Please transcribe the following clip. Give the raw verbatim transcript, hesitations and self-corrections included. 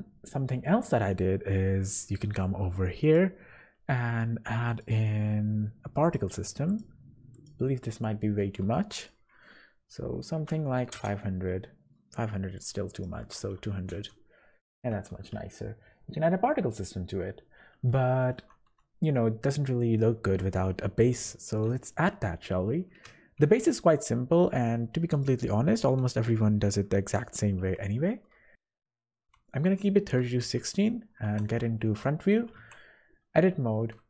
something else that I did is you can come over here and add in a particle system. I believe this might be way too much. So something like five hundred. five hundred is still too much, so two hundred. And that's much nicer. You can add a particle system to it, but you know, it doesn't really look good without a base. So let's add that, shall we? The base is quite simple, and to be completely honest, almost everyone does it the exact same way anyway. I'm gonna keep it thirty to sixteen and get into front view, edit mode,